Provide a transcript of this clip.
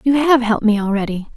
You have helped me already.